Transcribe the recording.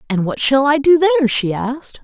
"And what shall I do there?" she asked.